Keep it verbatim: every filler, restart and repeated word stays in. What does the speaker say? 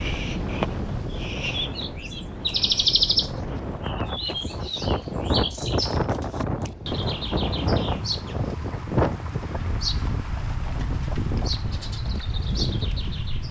(no speech)